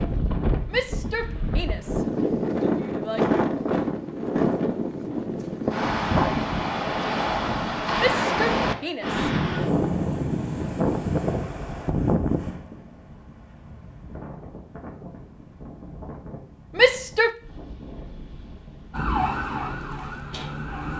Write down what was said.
Mr. Penis, do you like... Mr. Penis. Mr.